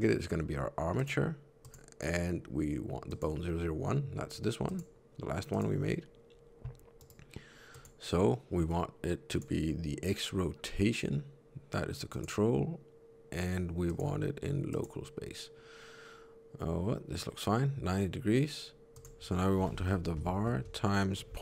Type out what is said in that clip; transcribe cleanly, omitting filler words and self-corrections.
It's going to be our armature, and we want the bone 001. That's this one, the last one we made. So we want it to be the X rotation. That is the control, and we want it in local space. Oh, this looks fine, 90 degrees. So now we want to have the var times